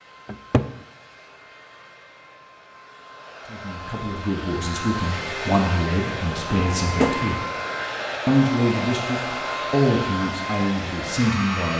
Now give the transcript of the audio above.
Taking a couple of good horses with him, one he led and spared St. Etienne. Orange Water District, all accounts owing to the Centum by